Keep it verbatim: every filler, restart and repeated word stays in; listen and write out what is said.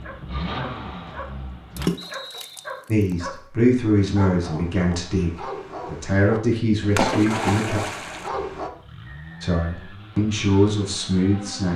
Dazed, blew through his nose and began to dig. The tale of Dickie's rescue from the cat. Sorry, in shores of smooth snow.